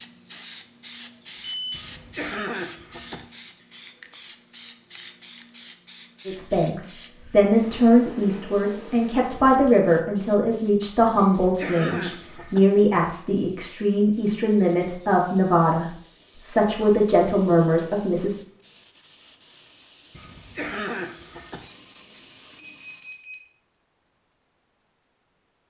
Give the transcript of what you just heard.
Its banks. Then it turned eastward and kept by the river until it reached the Humboldt Range, nearly at the extreme eastern limit of Nevada. Such were the gentle murmurs of Mrs.